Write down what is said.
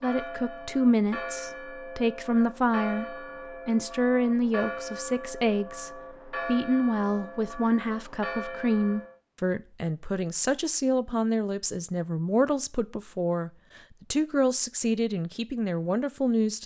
Let it cook 2 minutes, take from the fire, and stir in the yolks of 6 eggs, beaten well with 1/2 cup of cream. And putting such a seal upon their lips as never mortals put before, the 2 girls succeeded in keeping their wonderful news